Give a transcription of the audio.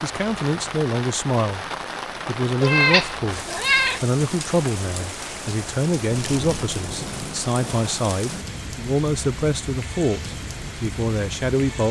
His countenance no longer smiled. It was a little wrathful and a little troubled now, as he turned again to his officers, side by side, almost abreast of the fort, before their shadowy bulk